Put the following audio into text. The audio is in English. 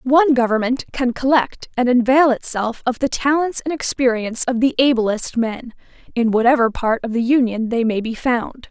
One government can collect and avail itself of the talents and experience of the ablest men, in whatever part of the Union they may be found.